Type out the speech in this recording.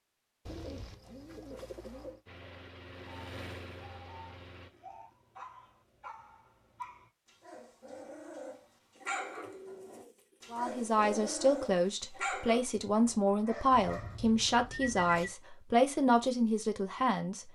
While his eyes are still closed, place it once more in the pile. Kim shut his eyes, place an object in his little hands,